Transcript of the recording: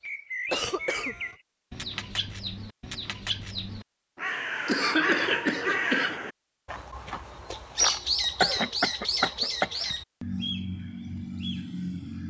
(no speech)